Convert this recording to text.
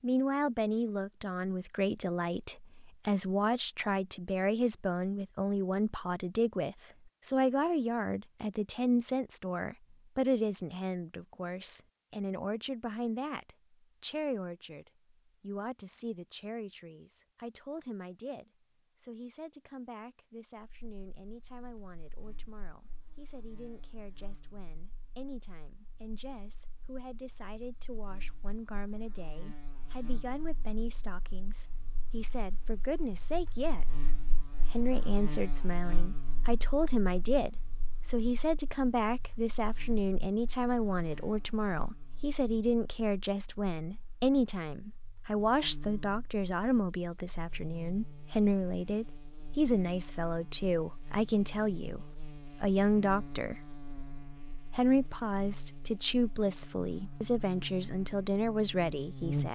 Meanwhile Benny looked on with great delight, as Watch tried to bury his bone with only one paw to dig with. "So I got a yard at the 10-cent store, but it isn't hemmed, of course, and an orchard behind that. Cherry orchard. You ought to see the cherry trees." I told him I did, so he said to come back this afternoon anytime I wanted, or tomorrow. He said he didn't care just when, anytime. And Jess, who had decided to wash one garment a day, had begun with Benny's stockings. He said, "For goodness sake, yes." Henry answered, smiling. I told him I did, so he said to come back this afternoon anytime I wanted, or tomorrow. He said he didn't care just when, anytime. "I washed the doctor's automobile this afternoon," Henry related. "He's a nice fellow, too, I can tell you. A young doctor." Henry paused to chew blissfully his adventures until dinner was ready, he said.